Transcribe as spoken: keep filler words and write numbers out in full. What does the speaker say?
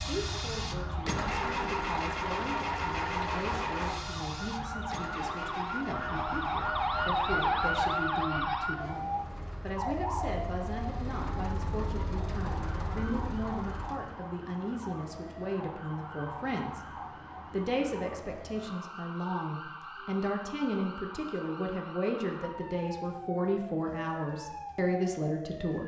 These four virtues comprise the identity and grace force to magnificent speeches which we do not repeat here, for fear they should be deemed too long. But as we have said, Bazin had not, by his fortunate return, removed more than a part of the uneasiness which weighed upon the four friends. The days of expectations are long, and D'Artagnan in particular would have wagered that the days were forty-four hours. Carry this letter to Tours.